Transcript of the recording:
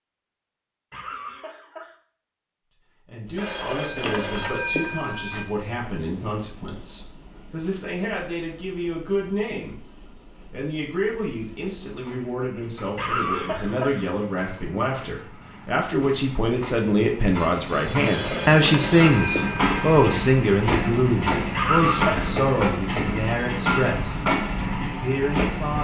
And Duke's honest answer was but too conscious of what happened in consequence. Because if they had, they'd have given you a good name. And the agreeable youth instantly rewarded himself for the win with another yell of rasping laughter, after which he pointed suddenly at Penrod's right hand. How she sings! Oh, singer in the gloom, voice of sorrow we can ne'er express. Here in the